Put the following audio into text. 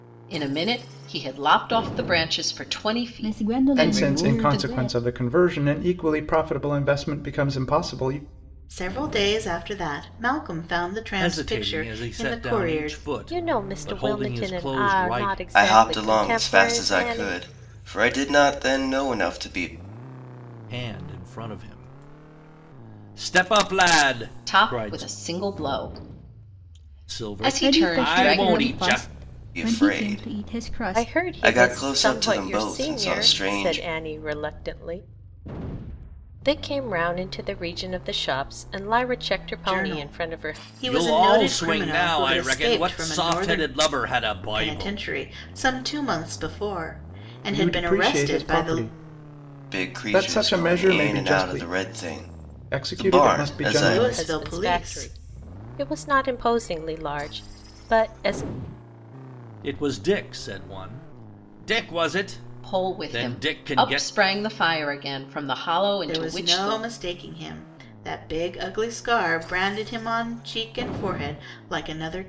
In a minute he had lopped off the branches for 20 feet. And since, in consequence of the conversion, an equally profitable investment becomes impossible, Several days after that, Malcolm found the tramp's picture in the Courier. You know, Mr. Wilmington and I are not exactly I hopped along as fast as I could, for I did not then know enough to be... Hand in front of him. Step up, lad! Top with a single blow. Silver. As he turned, I won't eat ya. Be afraid. I heard he got close up to them both and saw strange... said Annie reluctantly. They came round into the region of the shops, and Lyra checked her pony in front of her. He was a noted criminal now, who had escaped from a soft-headed lubber had a Bible penitentiary some 2 months before, and had been arrested by the big creatures. That such a measure may be justly. The red thing. Executed it must be Louisville police. It was not imposingly large, but as it was Dick, said one. Dick, was it? Pole with then him. Dick can Up sprang the fire again from the hollow into which there was no mistaking him. That big, ugly scar branded him on cheek and forehead like another